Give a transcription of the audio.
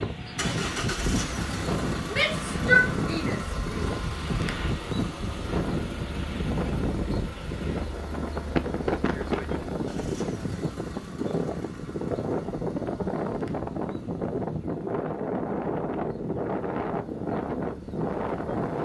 Mr. Penis.